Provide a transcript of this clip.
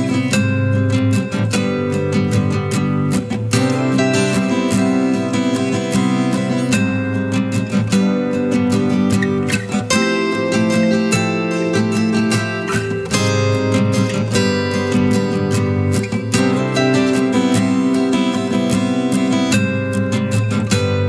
(no speech)